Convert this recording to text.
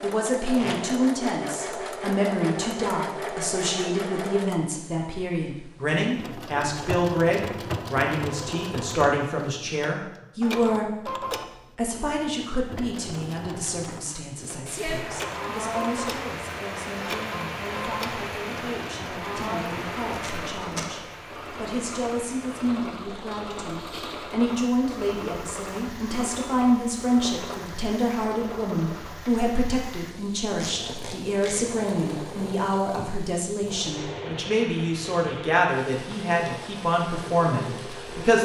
Was a painting too intense, a memory too dark, associated with the events of that period? Grinning? Asked Bill Gregg, grinding his teeth and starting from his chair. You were as fine as you could be to me under the circumstances, I suppose. It was almost always a challenge. But his jealousy was mingled with gratitude, and he joined Lady Exley in testifying his friendship for the tender-hearted woman who had protected and cherished the heiress of Raymond in the hour of her desolation. Which maybe you sort of gather that he had to keep on performing, because